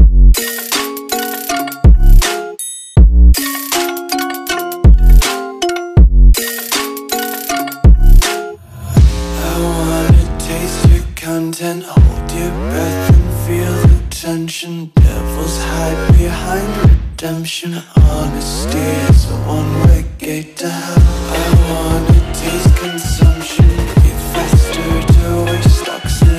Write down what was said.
Content, hold your breath and feel the tension. Devils hide behind redemption. Honesty is a one-way gate to hell. I wanna taste consumption. Breathe faster to waste oxygen.